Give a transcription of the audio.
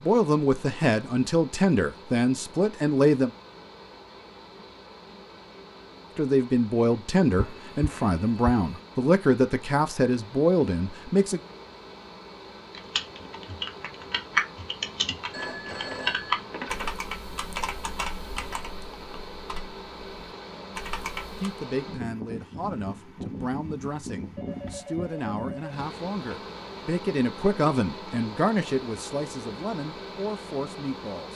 Boil them with the head until tender, then split and lay them after they've been boiled tender and fry them brown. The liquor that the calf's head is boiled in makes a Keep the bake pan lid hot enough to brown the dressing. Stew it an hour and a half longer. Bake it in a quick oven and garnish it with slices of lemon or force meatballs.